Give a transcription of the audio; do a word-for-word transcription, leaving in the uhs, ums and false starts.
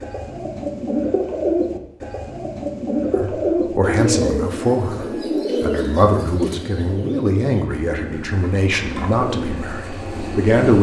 or handsome enough for her, and her mother, who was getting really angry at her determination not to be married, began to